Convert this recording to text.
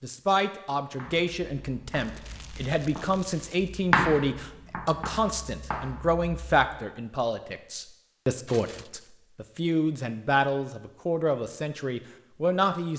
Despite objurgation and contempt, it had become since 1840 a constant and growing factor in politics. Discordant. The feuds and battles of a quarter of a century were not easy.